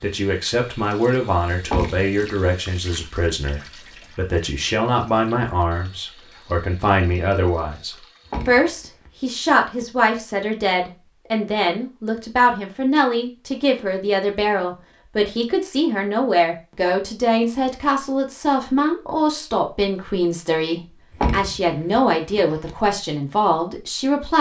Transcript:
that you accept my word of honor to obey your directions as a prisoner, but that you shall not bind my arms or confine me otherwise." First he shot his wife's setter dead, and then looked about him for Nelly to give her the other barrel, but he could see her nowhere. "Go to Daneshead Castle itself, ma'am, or stop in Queensderry?" As she had no idea what the question involved, she replied